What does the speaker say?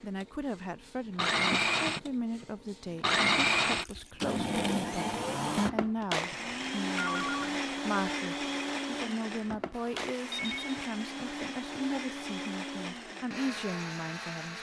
Then I could have had Ferdinand every minute of the day, and this cup was close to my bed. And now, Margaret, you don't know where my boy is, and sometimes I think I shall never see him again. I'm easier in my mind for having